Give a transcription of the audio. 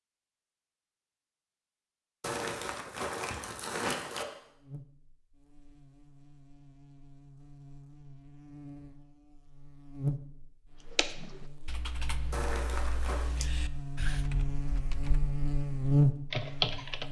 (no speech)